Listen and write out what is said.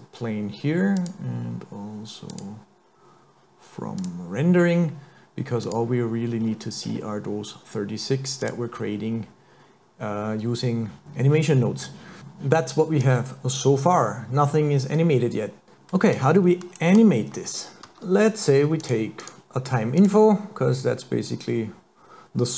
plane here and also from rendering, because all we really need to see are those 36 that we're creating using animation nodes. That's what we have so far. Nothing is animated yet. Okay, how do we animate this? Let's say we take a time info, because that's basically the